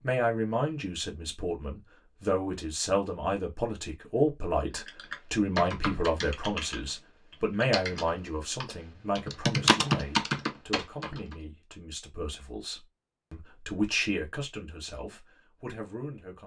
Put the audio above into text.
"May I remind you," said Miss Portman, "though it is seldom either politic or polite to remind people of their promises, but may I remind you of something like a promise you made to accompany me to Mr. Percival's, to which she accustomed herself, would have ruined her